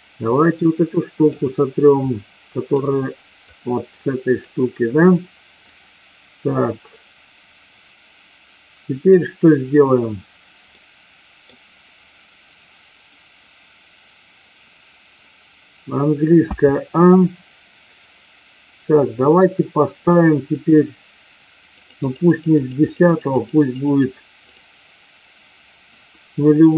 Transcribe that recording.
Давайте вот эту штуку сотрем, которая вот с этой штуки, да? Так. Теперь что сделаем? Английская «ан». Так, давайте поставим теперь, ну пусть не с 10, пусть будет с 0.